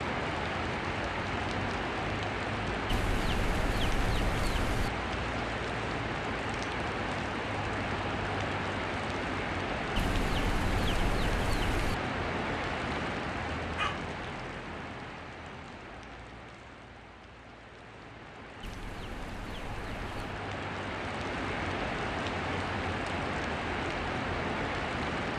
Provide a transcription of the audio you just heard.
(no speech)